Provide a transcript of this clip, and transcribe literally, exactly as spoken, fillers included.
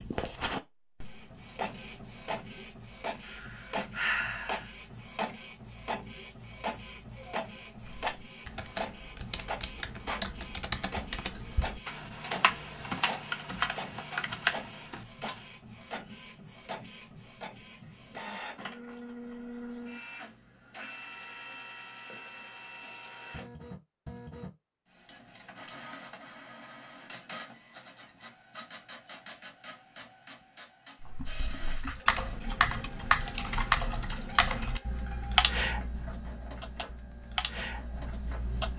(no speech)